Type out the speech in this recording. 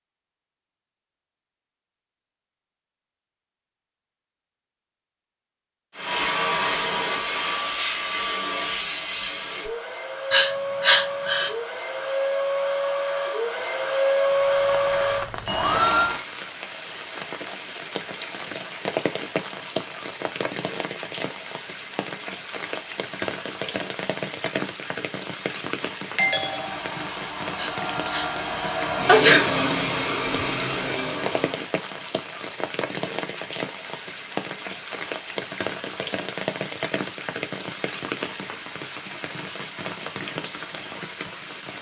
(no speech)